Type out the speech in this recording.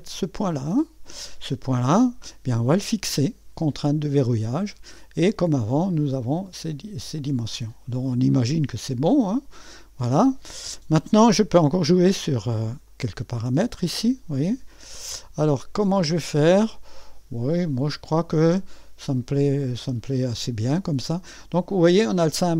Ce point-là, bien on va le fixer, contrainte de verrouillage, et comme avant, nous avons ces dimensions. Donc on imagine que c'est bon, hein. Voilà. Maintenant, je peux encore jouer sur quelques paramètres ici, vous voyez. Alors, comment je vais faire? Oui, moi je crois que ça me plaît assez bien comme ça. Donc, vous voyez, on a le symbole